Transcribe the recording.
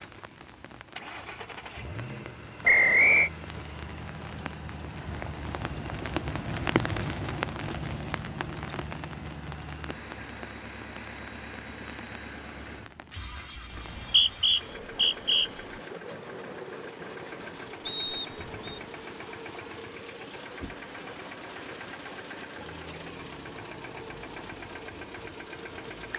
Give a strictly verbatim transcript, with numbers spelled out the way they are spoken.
(no speech)